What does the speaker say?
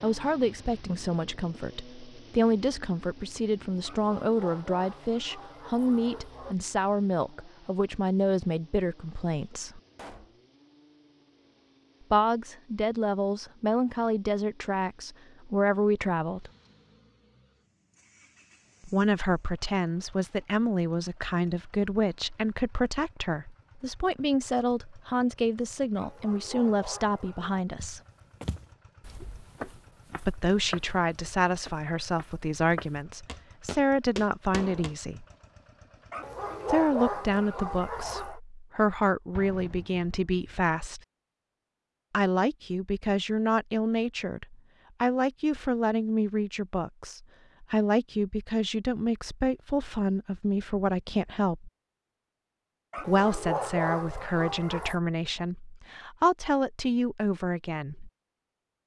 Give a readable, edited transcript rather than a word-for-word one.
I was hardly expecting so much comfort. The only discomfort proceeded from the strong odor of dried fish, hung meat, and sour milk, of which my nose made bitter complaints. Bogs, dead levels, melancholy desert tracks, wherever we traveled. One of her pretends was that Emily was a kind of good witch and could protect her. This point being settled, Hans gave the signal, and we soon left Stoppy behind us. But though she tried to satisfy herself with these arguments, Sarah did not find it easy. Sarah looked down at the books. Her heart really began to beat fast. I like you because you're not ill-natured. I like you for letting me read your books. I like you because you don't make spiteful fun of me for what I can't help. Well, said Sarah with courage and determination, I'll tell it to you over again.